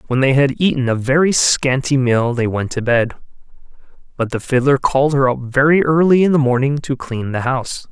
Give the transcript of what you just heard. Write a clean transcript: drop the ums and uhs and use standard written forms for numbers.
When they had eaten a very scanty meal, they went to bed. But the fiddler called her up very early in the morning to clean the house.